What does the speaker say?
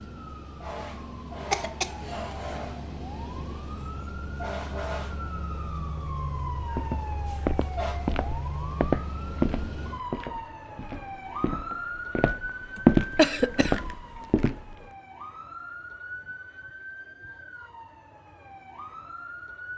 (no speech)